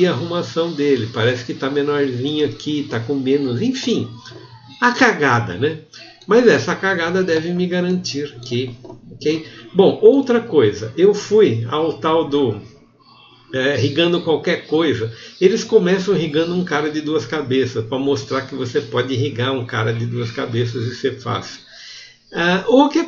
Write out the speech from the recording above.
E a arrumação dele, parece que está menorzinho aqui, está com menos, enfim, a cagada, né? Mas essa cagada deve me garantir que, ok? Bom, outra coisa, eu fui ao tal do irrigando qualquer coisa. Eles começam irrigando um cara de 2 cabeças, para mostrar que você pode irrigar um cara de 2 cabeças e ser fácil. O que